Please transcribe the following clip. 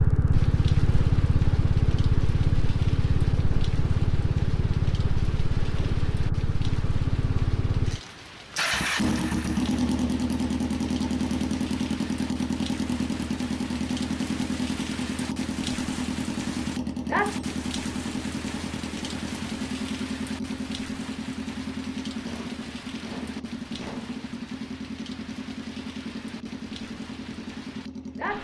(no speech)